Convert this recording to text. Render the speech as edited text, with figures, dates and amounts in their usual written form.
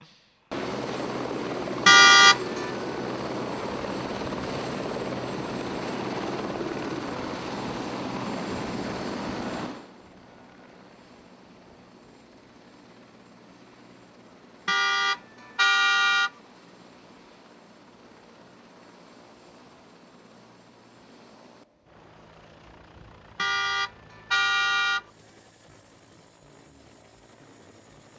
(no speech)